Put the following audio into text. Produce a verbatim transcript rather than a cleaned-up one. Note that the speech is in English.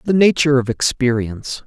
The nature of experience.